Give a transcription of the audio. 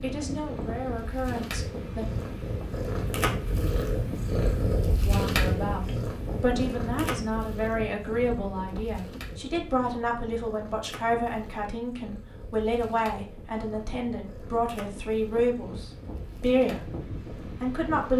It is no rare occurrence that wander about, but even that is not a very agreeable idea. She did brighten up a little when Botchkova and Kartinkin were led away, and an attendant brought her 3 rubles, beer, and could not believe